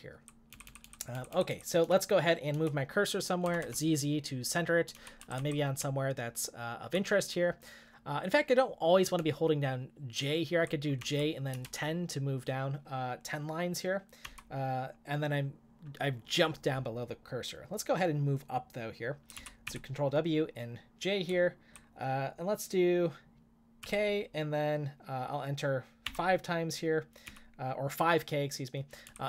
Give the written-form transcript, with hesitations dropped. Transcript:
here. Okay, so let's go ahead and move my cursor somewhere, ZZ, to center it, maybe on somewhere that's of interest here. In fact, I don't always want to be holding down J here. I could do J and then 10 to move down 10 lines here. And then I've jumped down below the cursor. Let's go ahead and move up though here. So Control W and J here. And let's do K, and then I'll enter 5 times here. Or 5K, excuse me,